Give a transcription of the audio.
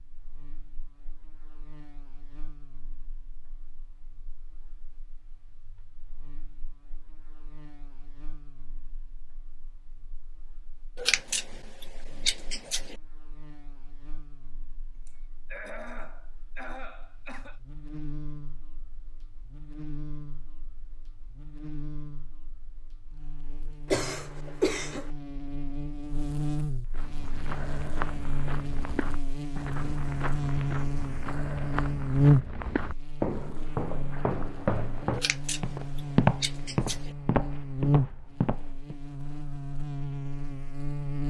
(no speech)